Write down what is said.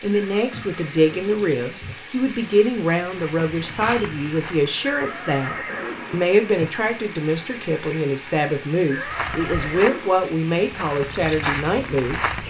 and that next, with a dig in the ribs, you would be getting round the roguish side of you with the assurance that you may have been attracted to Mr. Kipling in his Sabbath moods. It was with what we may call his Saturday night mood